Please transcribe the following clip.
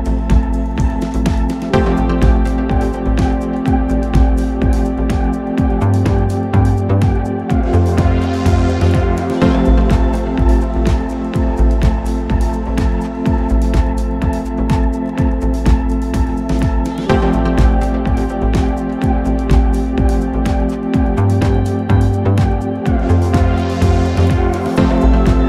(no speech)